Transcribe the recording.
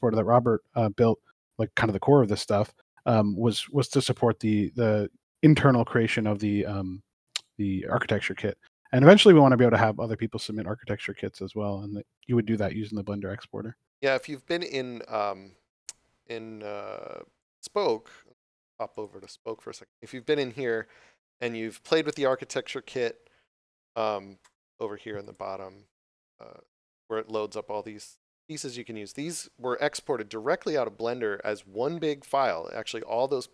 transporter that Robert built, like kind of the core of this stuff, was to support the internal creation of the architecture kit. And eventually we want to be able to have other people submit architecture kits as well, and you would do that using the Blender exporter. Yeah, if you've been in Spoke, pop over to Spoke for a second. If you've been in here and you've played with the architecture kit, over here in the bottom, where it loads up all these pieces you can use. These were exported directly out of Blender as one big file. Actually, all those